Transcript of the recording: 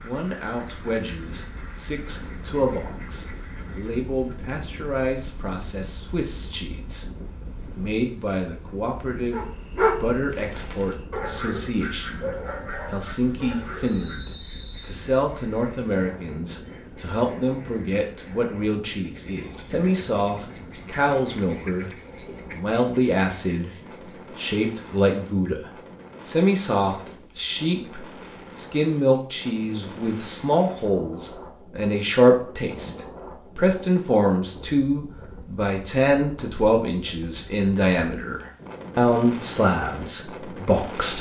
1-ounce wedges, 6 to a box, labeled pasteurized processed Swiss cheese, made by the Cooperative Butter Export Association, Helsinki, Finland, to sell to North Americans to help them forget what real cheese is. Semi-soft, cow's milker, mildly acid, shaped like Gouda. Semi-soft, sheep skim milk cheese with small holes and a sharp taste. Pressed in forms 2 by 10 to 12 inches in diameter. Round slabs, boxed.